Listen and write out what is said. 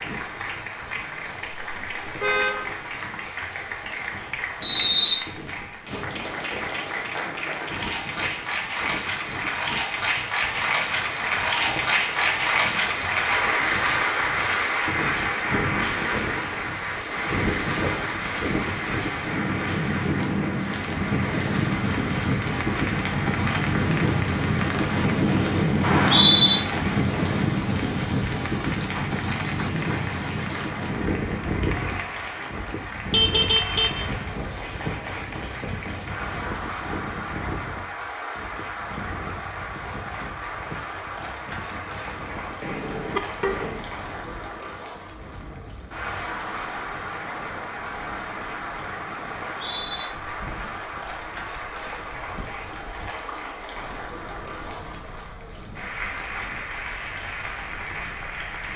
(no speech)